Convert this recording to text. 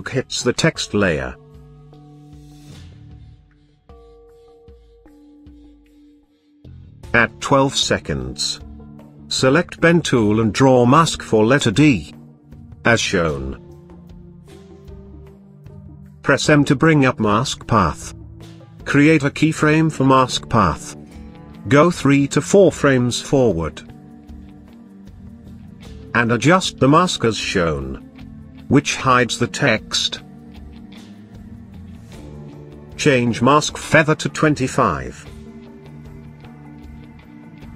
hits the text layer. At 12 seconds. Select Pen tool and draw mask for letter D. As shown. Press M to bring up mask path. Create a keyframe for mask path. Go 3 to 4 frames forward. And adjust the mask as shown, which hides the text. Change mask feather to 25.